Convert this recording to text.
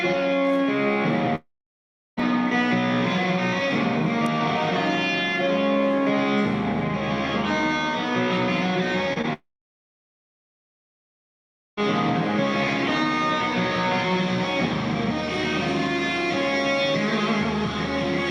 (no speech)